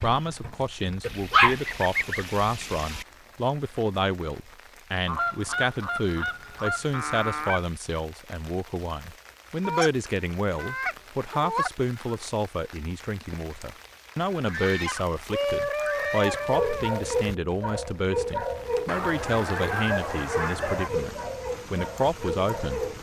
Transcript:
Brahmas or Koshins will clear the crop of a grass run long before they wilt, and, with scattered food, they soon satisfy themselves and walk away. When the bird is getting well, put half a spoonful of sulphur in his drinking water. Know when a bird is so afflicted, by his crop being distended almost to bursting. Mowbray tells of a hen of his in this predicament. When the crop was open,